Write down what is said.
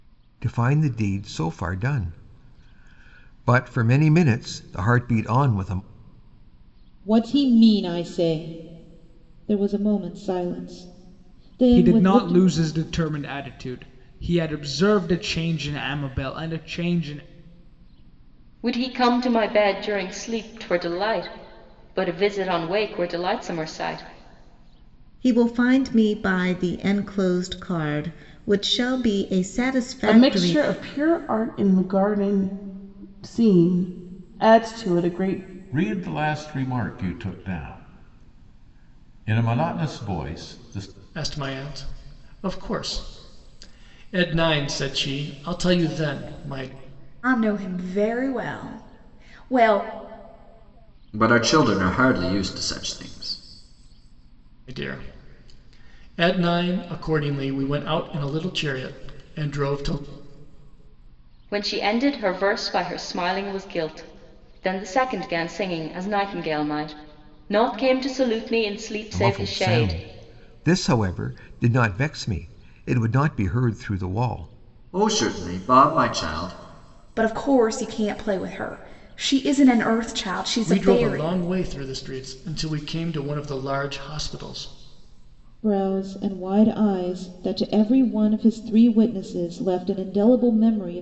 to find the deed so far done. But for many minutes the heart beat on with a "What's he mean, I say?" There was a moment's silence. Then, he did not lose his determined attitude. He had observed a change in Amabel and a change in... Would he come to my bed during sleep 'twere delight, but a visit on wake were delightsomer sight. He will find me by the enclosed card, which shall be a satisfactory... A mixture of pure art in the garden scene adds to it a great... Read the last remark you took down. In a monotonous voice, asked my aunt. Of course. At 9, said she. I'll tell you then, my... I know him very well. Well... But our children are hardly used to such things. My dear. At 9, accordingly, we went out in a little chariot and drove till... When she ended, her verse by her smiling was gilt. Then the second gan singing, as nightingale might. Naught came to salute me in sleep save his shade. Sound. This, however, did not vex me. It would not be heard through the wall. Oh, certainly, Bob, my child. But of course you can't play with her. She isn't an earth child, she's a fairy. We drove a long way through the streets until we came to one of the large hospitals. Brows and wide eyes that to every one of his 3 witnesses left an indelible memory